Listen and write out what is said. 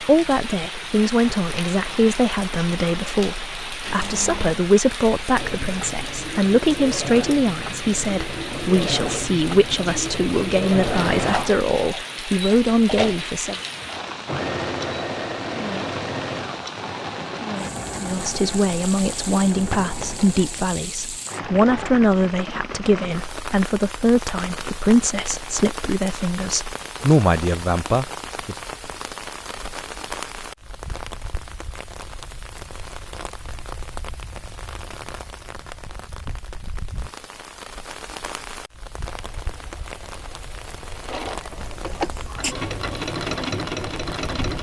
All that day, things went on exactly as they had done the day before. After supper, the wizard brought back the princess, and looking him straight in the eyes, he said, "We shall see which of us two will gain the prize after all." He rode on gaily for 7 lost his way among its winding paths and deep valleys. One after another they had to give in, and for the 3rd time the princess slipped through their fingers. "No, my dear Vampa."